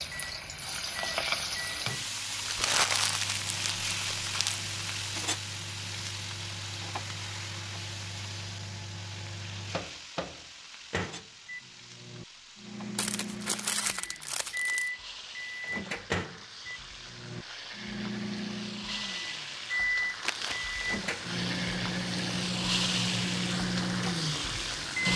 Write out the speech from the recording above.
(no speech)